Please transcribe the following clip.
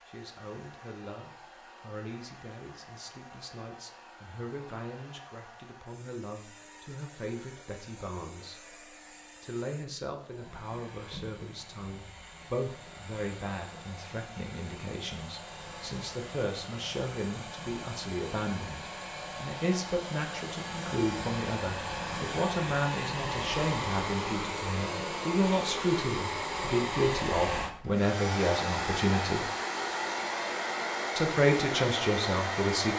She has owned her love, her uneasy days and sleepless nights, and her revenge grafted upon her love to her favourite Betty Barnes, to lay herself in the power of her servant's tongue, both very bad and threatening indications, since the first must show him to be utterly abandoned, and it is but natural to conclude from the other that what a man is not ashamed to have imputed to her, he will not scruple to be guilty of whenever he has an opportunity. Not afraid to trust yourself with a secret